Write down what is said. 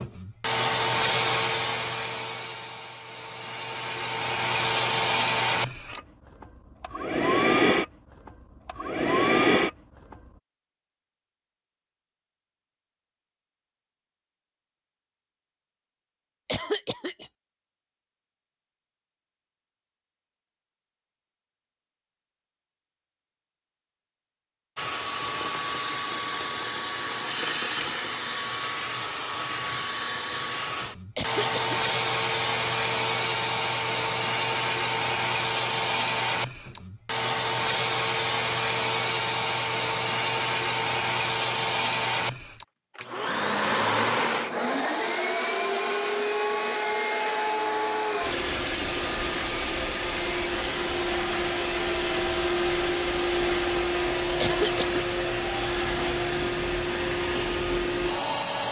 (no speech)